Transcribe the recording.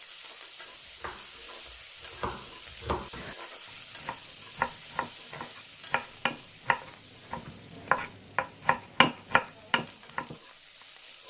(no speech)